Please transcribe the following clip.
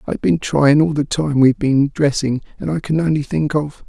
I've been trying all the time we've been dressing, and I can only think of